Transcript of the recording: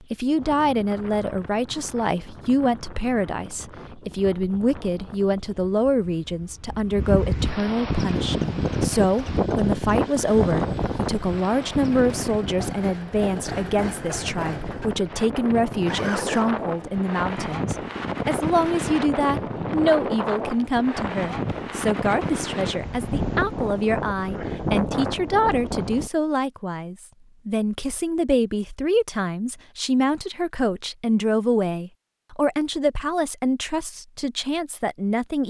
If you died and had led a righteous life, you went to paradise. If you had been wicked, you went to the lower regions to undergo eternal punishment. So, when the fight was over, he took a large number of soldiers and advanced against this tribe, which had taken refuge in a stronghold in the mountains. As long as you do that, no evil can come to her. So guard this treasure as the apple of your eye, and teach your daughter to do so likewise. Then, kissing the baby 3 times, she mounted her coach and drove away. Or enter the palace and trust to chance that nothing